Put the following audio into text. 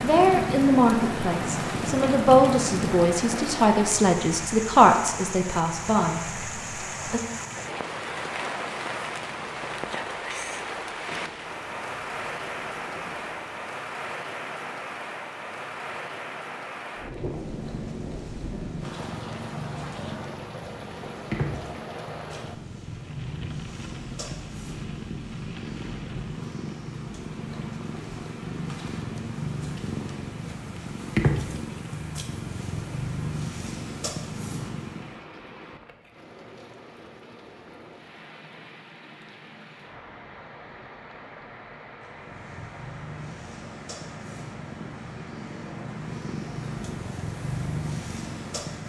There in the marketplace, some of the boldest of the boys used to tie their sledges to the carts as they passed by.